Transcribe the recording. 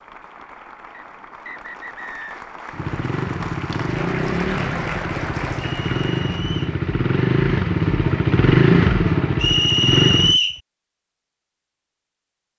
(no speech)